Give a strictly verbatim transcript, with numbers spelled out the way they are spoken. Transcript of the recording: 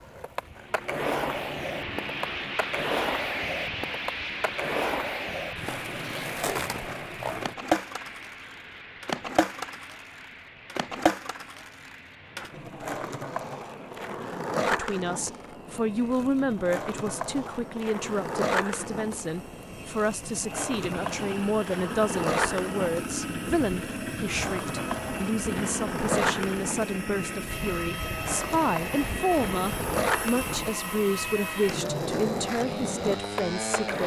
Between us, for you will remember it was too quickly interrupted by Mister Benson for us to succeed in uttering more than a dozen or so words. "Villain!" he shrieked, losing his self-possession in a sudden burst of fury. "Spy! Informer!" Much as Bruce would have wished to inter his dead friend's secret